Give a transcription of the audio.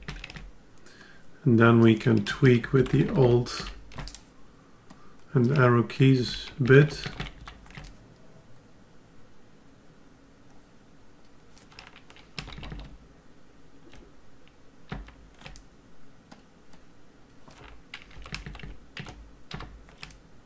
And then we can tweak with the Alt and arrow keys a bit.